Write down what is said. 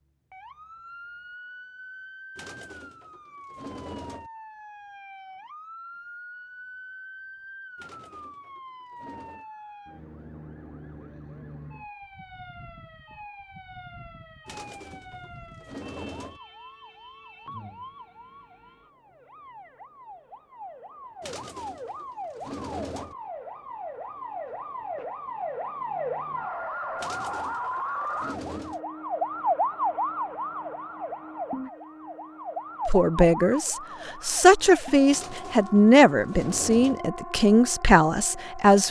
Poor beggars. Such a feast had never been seen at the king's palace, as